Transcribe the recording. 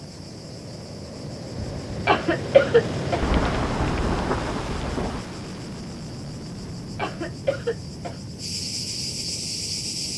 (no speech)